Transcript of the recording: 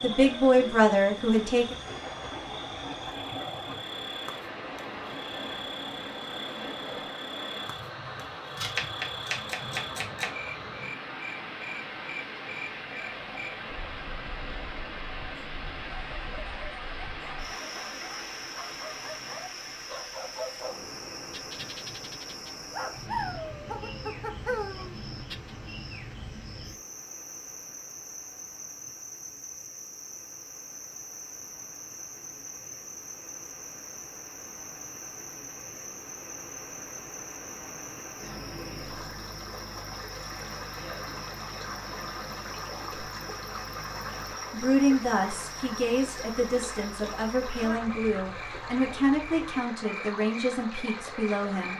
The big boy brother who had taken... Brooding thus, he gazed at the distance of ever-paling blue, and mechanically counted the ranges and peaks below him.